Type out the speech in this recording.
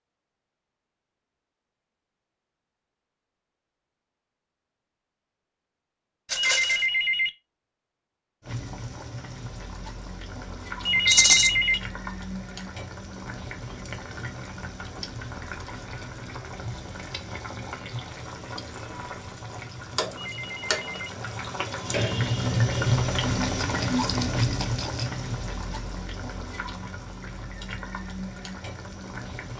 (no speech)